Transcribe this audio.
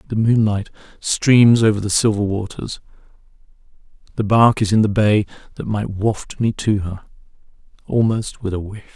The moonlight streams over the silver waters. The bark is in the bay that might waft me to her, almost with a whiff.